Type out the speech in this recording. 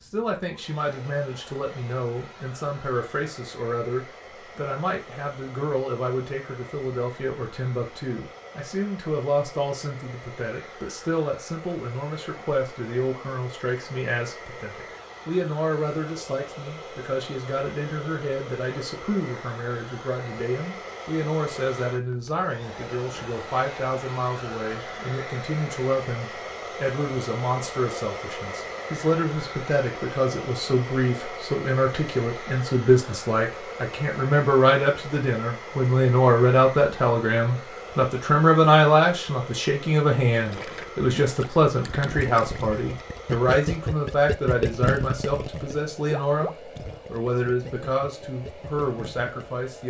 Still, I think she might have managed to let me know, in some periphrasis or other, that I might have the girl if I would take her to Philadelphia or Timbuctoo. I seem to have lost all sense of the pathetic, but still that simple, enormous request of the old colonel strikes me as pathetic. Leonora rather dislikes me, because she has got it into her head that I disapprove of her marriage with Rodney Bayham. Leonora says that in desiring that the girl should go 5,000 miles away, and yet continue to love him, Edward was a monster of selfishness. His letter was pathetic because it was so brief, so inarticulate, and so businesslike. I can't remember right up to the dinner, when Leonora read out that telegram, not the tremor of an eyelash, not the shaking of a hand. It was just a pleasant country house party, arising from the fact that I desired myself to possess Leonora, or whether it is because to her were sacrificed the